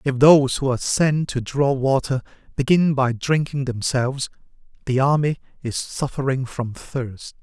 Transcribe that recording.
If those who are sent to draw water begin by drinking themselves, the army is suffering from thirst.